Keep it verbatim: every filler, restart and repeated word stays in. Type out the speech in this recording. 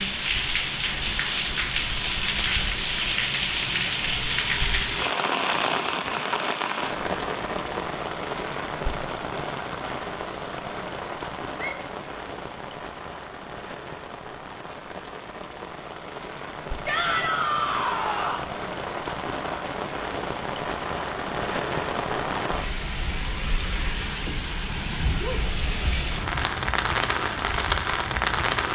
(no speech)